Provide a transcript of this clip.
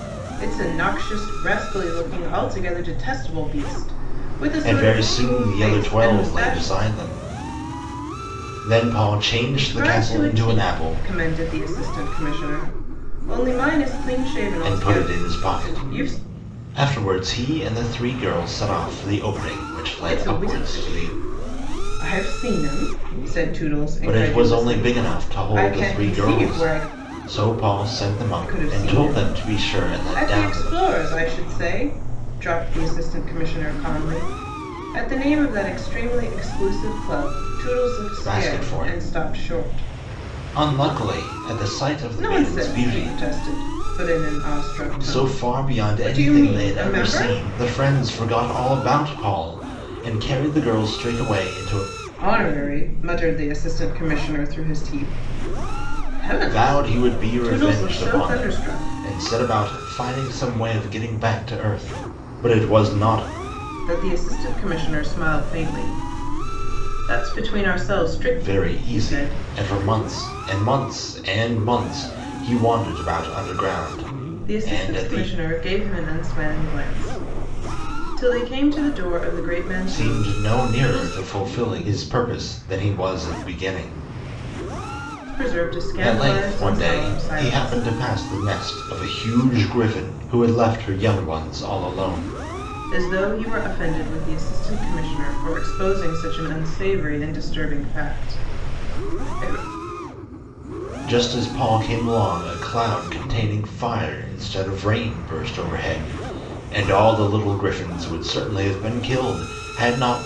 It's a noxious, rascally-looking, altogether detestable beast. With a and very soon the other 12 lay beside them. Then Paul changed the castle into an apple, commended the assistant commissioner. Only mine is clean-shaven and put it in his pocket. Afterwards, he and the 3 girls set off for the opening, which led upwards to the... I have seen him, said Toodles. But it was only big enough to hold the 3 girls. So Paul sent them up and told them to be sure and let down the explorers, I should say, dropped the assistant commissioner calmly. At the name of that extremely exclusive club, Toodles looked scared and stopped short. Unluckily, at the sight of the maiden's beauty, put in an awestruck tone, so far beyond anything they had ever seen, the friends forgot all about Paul and carried the girls straight away into a... Honorary, muttered the assistant commissioner through his teeth. Heavens. Vowed he would be revenged upon them, and set about finding some way of getting back to Earth. But it was not. But the assistant commissioner smiled faintly. That's between ourselves strictly. Very easy. And for months and months and months, he wandered about underground. The assistant commissioner gave him an unsmiling glance. Till they came to the door of the great man's room. Seemed no nearer to fulfilling his purpose than he was at the beginning. Preserved a at length, one day, he happened to pass the nest of a huge griffin who had left her young ones all alone. As though he were offended with the assistant commissioner for exposing such an unsavory and disturbing fact. Just as Paul came along, a cloud containing fire instead of rain burst overhead, and all the little griffins would certainly have been killed had not